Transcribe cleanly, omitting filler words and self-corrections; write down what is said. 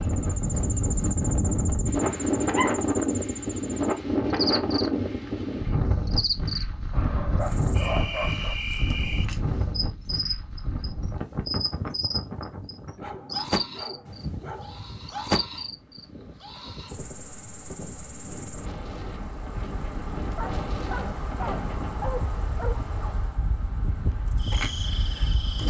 (no speech)